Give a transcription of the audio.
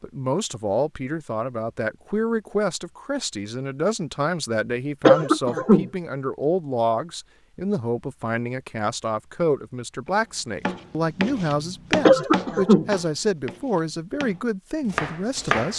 But most of all, Peter thought about that queer request of Christy's, and a dozen times that day he found himself peeping under old logs in the hope of finding a cast-off coat of Mr. Blacksnake. Like new houses best, which, as I said before, is a very good thing for the rest of us.